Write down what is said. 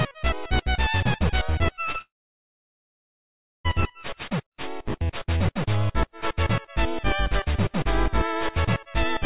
(no speech)